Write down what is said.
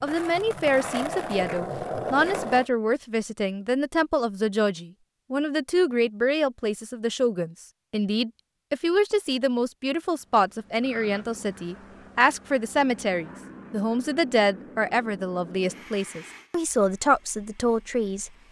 Of the many fair scenes of Yedo, none is better worth visiting than the Temple of Zojoji, one of the 2 great burial places of the shoguns. Indeed, if you wish to see the most beautiful spots of any Oriental city, ask for the cemeteries. The homes of the dead are ever the loveliest places. We saw the tops of the tall trees,